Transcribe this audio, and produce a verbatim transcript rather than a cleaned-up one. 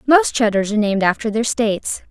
Most cheddars are named after their states.